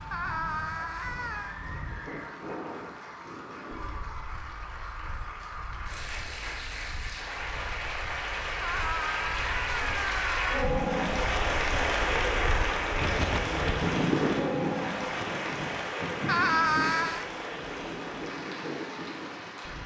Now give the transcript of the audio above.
(no speech)